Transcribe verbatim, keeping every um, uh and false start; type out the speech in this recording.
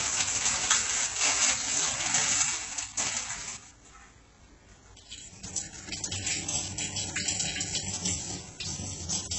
(no speech)